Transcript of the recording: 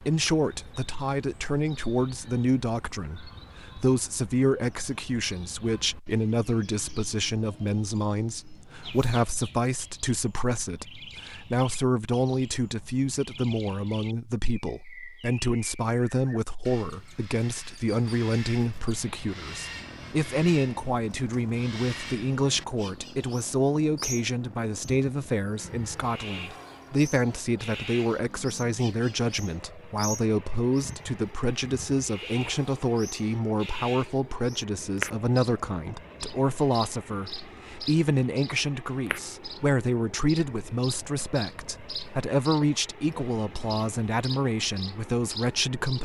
In short, the tide turning towards the new doctrine, those severe executions which, in another disposition of men's minds, would have sufficed to suppress it, now served only to diffuse it the more among the people, and to inspire them with horror against the unrelenting persecutors. If any inquietude remained with the English court, it was solely occasioned by the state of affairs in Scotland. They fancied that they were exercising their judgment, while they opposed to the prejudices of ancient authority more powerful prejudices of another kind, or philosopher. Even in ancient Greece, where they were treated with most respect, had ever reached equal applause and admiration with those wretched